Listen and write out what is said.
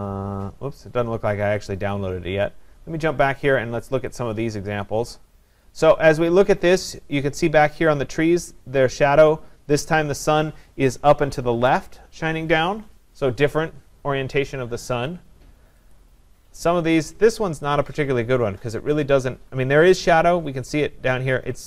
Whoops, it doesn't look like I actually downloaded it yet. Let me jump back here and let's look at some of these examples. So as we look at this, you can see back here on the trees, their shadow. This time the sun is up and to the left, shining down. So different orientation of the sun. Some of these, this one's not a particularly good one because it really doesn't, I mean, there is shadow. We can see it down here. It's